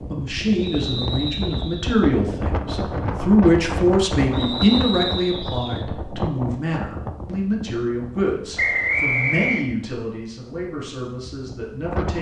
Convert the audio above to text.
A machine is an arrangement of material things through which force may be indirectly applied to move matter, material goods. For many utilities and labor services that never take